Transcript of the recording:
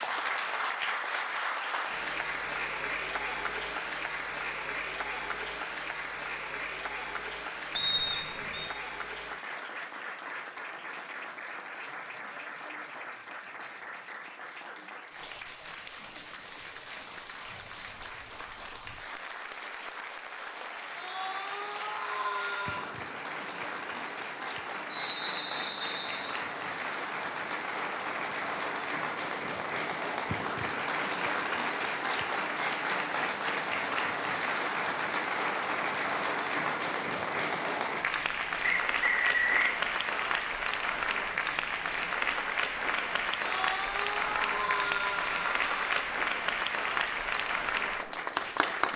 (no speech)